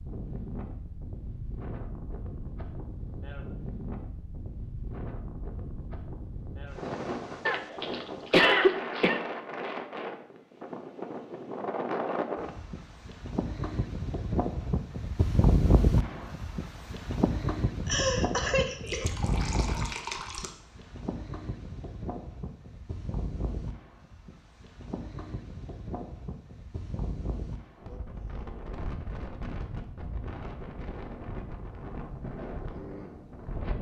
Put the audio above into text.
(no speech)